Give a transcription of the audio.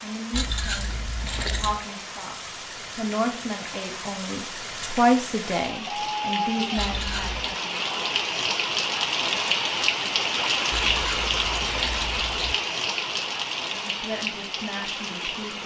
Underneath him, the talking stopped. The Northmen ate only twice a day, and these men had everything. He threatened to smash them to pieces.